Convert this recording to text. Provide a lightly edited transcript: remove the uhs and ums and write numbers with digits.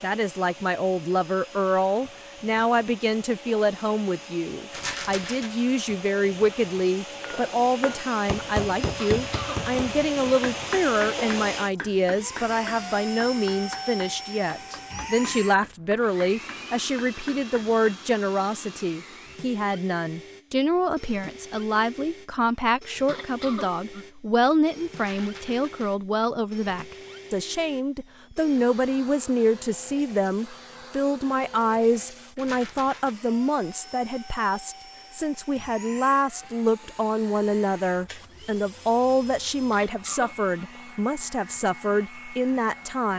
That is like my old lover, Earl. Now I begin to feel at home with you. I did use you very wickedly, but all the time I liked you. I am getting a little clearer in my ideas, but I have by no means finished yet." Then she laughed bitterly as she repeated the word generosity. He had none. General appearance: a lively, compact, short-coupled dog, well knit in frame, with tail curled well over the back. Ashamed, though nobody was near to see them, filled my eyes when I thought of the months that had passed since we had last looked on one another, and of all that she might have suffered, must have suffered, in that time.